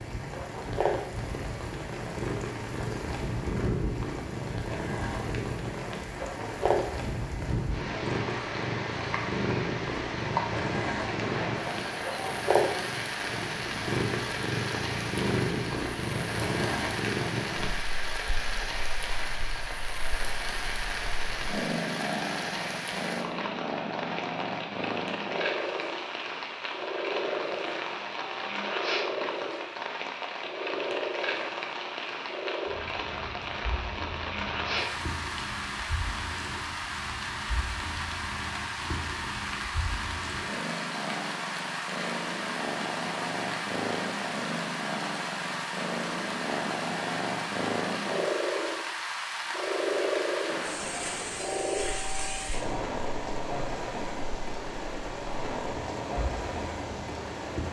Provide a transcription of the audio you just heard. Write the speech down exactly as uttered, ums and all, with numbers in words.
(no speech)